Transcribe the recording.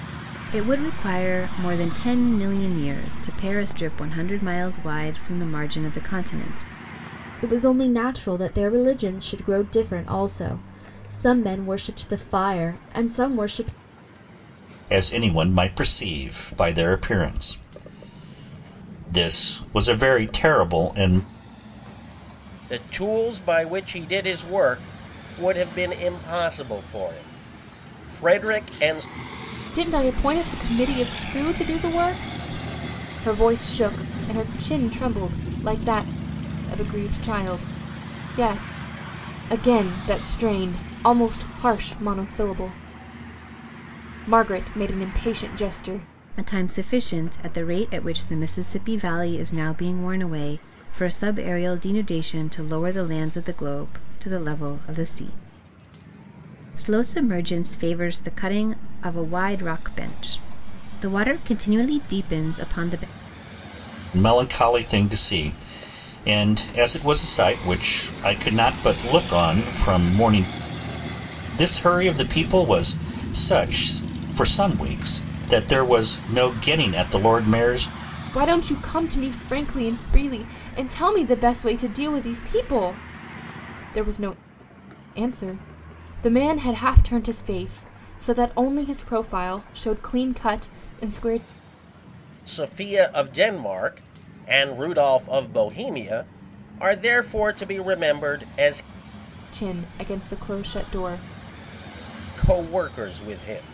It would require more than 10 million years to pare a strip 100 miles wide from the margin of the continent. It was only natural that their religions should grow different also. Some men worshipped the fire, and some worshipped, as anyone might perceive by their appearance. This was a very terrible and the tools by which he did his work would have been impossible for him. Frederick and... Didn't I appoint us a committee of 2 to do the work? Her voice shook, and her chin trembled, like that of a grieved child. Yes. Again that strained, almost harsh monosyllable. Margaret made an impatient gesture. A time sufficient, at the rate at which the Mississippi Valley is now being worn away, for a sub-aerial denudation to lower the lands of the globe to the level of the sea. Slow submergence favors the cutting of a wide rock bench. The water continually deepens upon the bench. Melancholy thing to see, and as it was a sight which I could not but look on from morning, this hurry of the people was such for some weeks that there was no getting at the Lord Mayor's. Why don't you come to me frankly and freely and tell me the best way to deal with these people? There was no answer. The man had half turned his face, so that only his profile showed clean-cut and square. Sophia of Denmark and Rudolph of Bohemia are therefore to be remembered as chin against a closed-shut door, co-workers with him.